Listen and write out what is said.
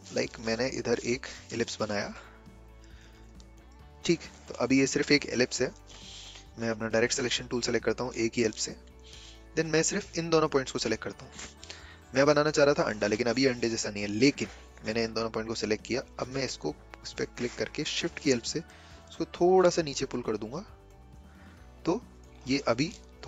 Like मैंने इधर एक एलिप्स बनाया, ठीक। तो अभी ये सिर्फ एक एलिप्स है, मैं अपना डायरेक्ट सिलेक्शन टूल सेलेक्ट करता हूँ एक ही एलिप्स से, देन मैं सिर्फ इन दोनों पॉइंट्स को सिलेक्ट करता हूँ। मैं बनाना चाह रहा था अंडा, लेकिन अभी अंडे जैसा नहीं है, लेकिन मैंने इन दोनों पॉइंट को सिलेक्ट किया। अब मैं इसको इस पर क्लिक करके शिफ्ट की हेल्प से इसको थोड़ा सा नीचे पुल कर दूंगा, तो ये अभी